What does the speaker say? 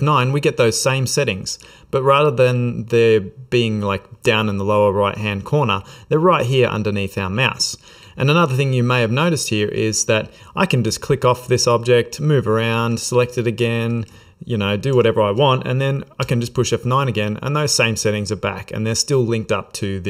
9, we get those same settings, but rather than they're being like down in the lower right hand corner, they're right here underneath our mouse. And another thing you may have noticed here is that I can just click off this object, move around, select it again, you know, do whatever I want, and then I can just push F9 again, and those same settings are back, and they're still linked up to